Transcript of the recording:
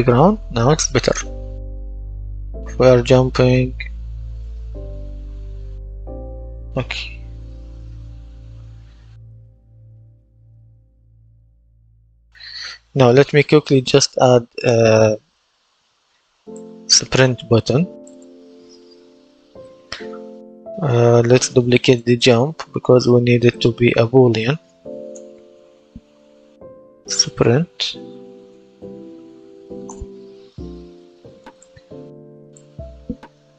ground. Now it's better. If we are jumping, okay. Now let me quickly just add a sprint button. Let's duplicate the jump because we need it to be a boolean. Sprint.